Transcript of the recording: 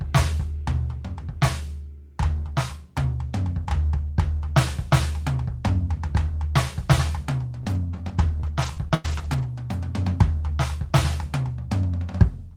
(no speech)